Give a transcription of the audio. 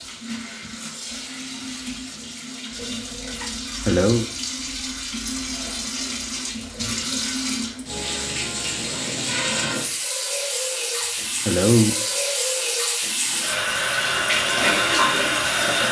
Hello. Hello.